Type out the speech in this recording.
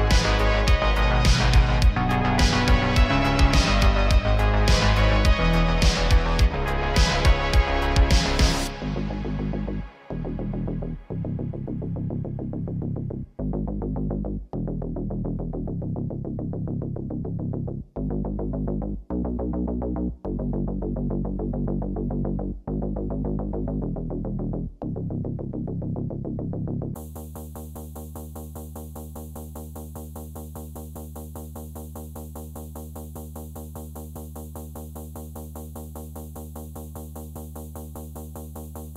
(no speech)